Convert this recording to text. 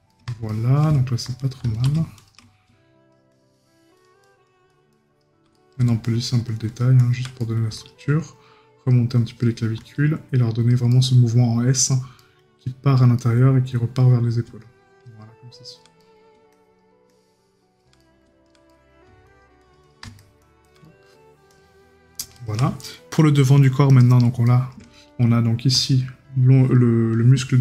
Voilà, donc là c'est pas trop mal. Maintenant on peut laisser un peu le détail, hein, juste pour donner la structure. Remonter un petit peu les clavicules et leur donner vraiment ce mouvement en S qui part à l'intérieur et qui repart vers les épaules. Voilà, comme ceci. Voilà. Pour le devant du corps maintenant, donc on a donc ici le muscle